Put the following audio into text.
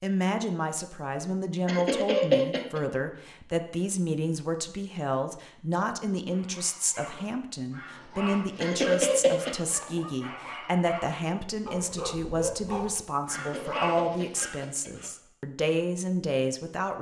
Imagine my surprise when the general told me, further, that these meetings were to be held not in the interests of Hampton, but in the interests of Tuskegee, and that the Hampton Institute was to be responsible for all the expenses. For days and days, without